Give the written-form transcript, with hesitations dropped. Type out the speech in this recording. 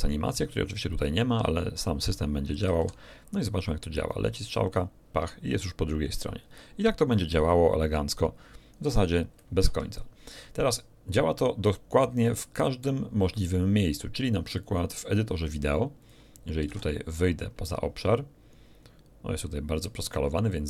animację, której oczywiście tutaj nie ma, ale sam system będzie działał. No i zobaczmy, jak to działa. Leci strzałka, pach, i jest już po drugiej stronie. I tak to będzie działało elegancko, w zasadzie bez końca. Teraz działa to dokładnie w każdym możliwym miejscu, czyli na przykład w edytorze wideo. Jeżeli tutaj wyjdę poza obszar, jest tutaj bardzo proskalowany, więc